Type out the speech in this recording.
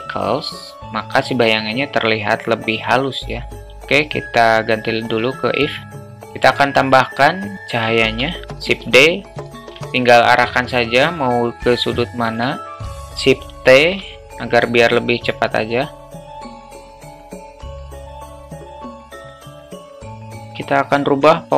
circles, maka si bayangannya terlihat lebih halus ya. Oke, kita ganti dulu ke if. Kita akan tambahkan cahayanya, Shift D, tinggal arahkan saja mau ke sudut mana, Shift T agar biar lebih cepat aja. Kita akan rubah